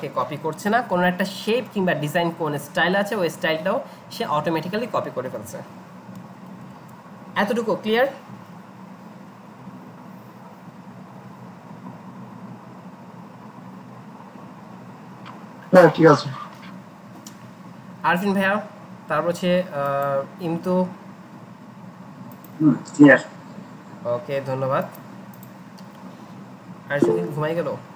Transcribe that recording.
Copy করছে না, কোনো একটা শেপ কিংবা ডিজাইন কোন স্টাইল আছে ওই স্টাইলটাও সে অটোমেটিক্যালি কপি করে ফেলছে। এতটুকু ক্লিয়ার? হ্যাঁ ঠিক আছে। আরফিন ভাইয়া, তারপর হচ্ছে ইমতু। ক্লিয়ার। ওকে ধন্যবাদ। আর ঘুমাই গেল।